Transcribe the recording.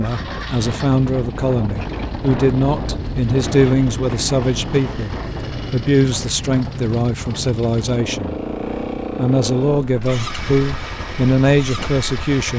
as a founder of a colony, who did not, in his dealings with a savage people, abuse the strength derived from civilization, and as a lawgiver who, in an age of persecution,